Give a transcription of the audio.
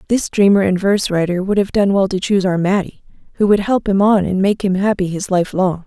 This dreamer and verse writer would have done well to choose our Maddie, who would help him on and make him happy his life long.